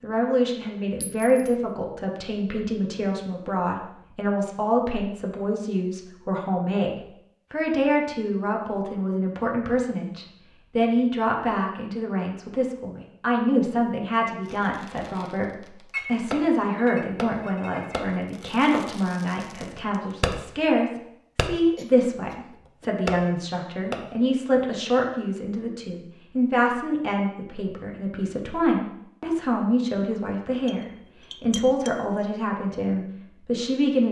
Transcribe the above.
The Revolution had made it very difficult to obtain painting materials from abroad, and almost all the paints the boys used were homemade. For a day or two, Rob Bolton was an important personage. Then he dropped back into the ranks with his schoolmate. "I knew something had to be done," said Robert. "As soon as I heard they weren't going to let us burn any candles tomorrow night because candles are so scarce, see, this way," said the young instructor, and he slipped a short fuse into the tube and fastened the end with paper and a piece of twine. At his home, he showed his wife the hair and told her all that had happened to him, but she began